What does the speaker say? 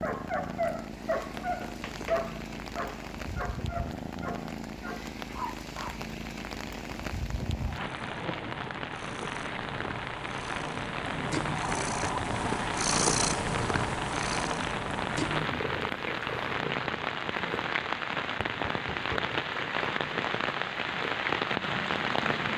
(no speech)